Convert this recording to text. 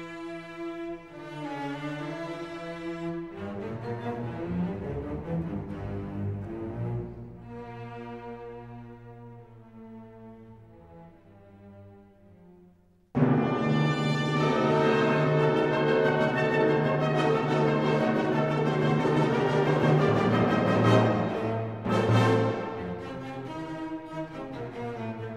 (no speech)